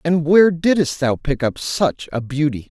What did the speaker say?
And where didst thou pick up such a beauty?